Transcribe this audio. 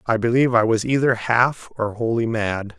I believe I was either half or wholly mad.